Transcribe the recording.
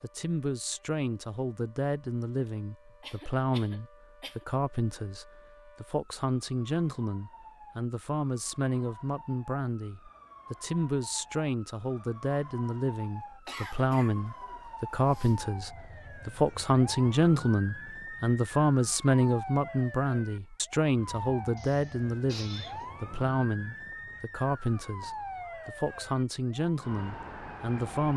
The timbers strain to hold the dead and the living, the ploughmen, the carpenters, the fox-hunting gentlemen, and the farmers smelling of mutton brandy. The timbers strain to hold the dead and the living, the ploughmen, the carpenters, the fox-hunting gentlemen, and the farmers smelling of mutton brandy. Strain to hold the dead and the living, the ploughmen, the carpenters, the fox-hunting gentlemen, and the farmers